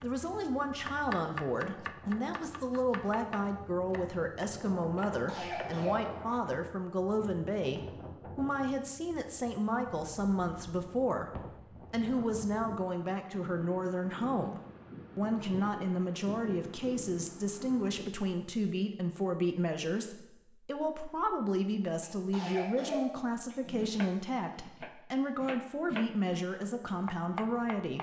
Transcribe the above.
There was only one child on board, and that was the little black-eyed girl with her Eskimo mother and white father from Golovin Bay, whom I had seen at St. Michael some months before, and who was now going back to her northern home. One cannot in the majority of cases distinguish between 2-beat and 4-beat measures. It will probably be best to leave the original classification intact and regard 4-beat measure as a compound variety.